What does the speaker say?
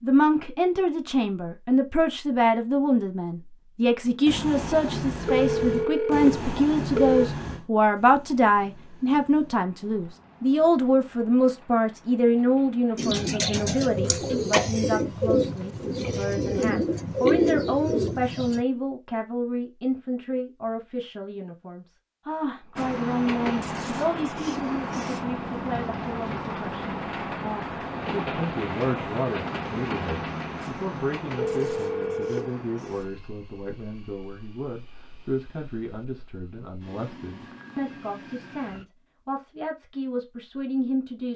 The monk entered the chamber and approached the bed of the wounded man. The executioner searched his face with the quick glance peculiar to those who are about to die and have no time to lose. The old were for the most part either in old uniforms of the nobility, buttoned up closely with spurs in hand, or in their own special naval, cavalry, infantry, or official uniforms. "Ah," cried the young man, "if all these people who disagree to declare the heroic suppression." There was plenty of large water in the neighborhood. Before breaking up their sentence, the Devil gave orders to let the white man go where he would, through his country undisturbed and unmolested. Smetkov to stand, while Sviatsky was persuading him to do